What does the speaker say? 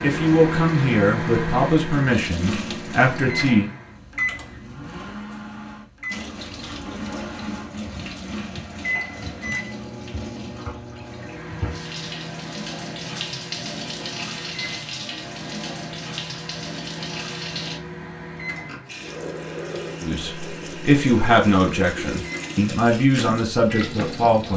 If you will come here with Papa's permission, after tea... If you have no objection. My views on the subject of Falkland